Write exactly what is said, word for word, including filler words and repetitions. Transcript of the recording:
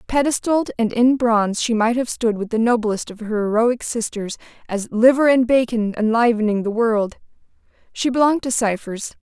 Pedestaled and in bronze, she might have stood with the noblest of her heroic sisters, as liver and bacon enlivening the world. She belonged to Cypher's,